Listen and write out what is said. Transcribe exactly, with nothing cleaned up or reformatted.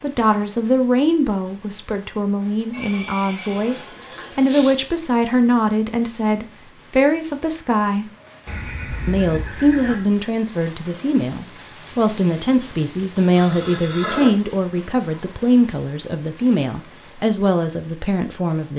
"The Daughters of the Rainbow," whispered Tourmaline, in an awed voice, and the witch beside her nodded and said, "Fairies of the Sky." Males seem to have been transferred to the females, whilst in the tenth species the male has either retained or recovered the plain colours of the female, as well as of the parent form of the genus.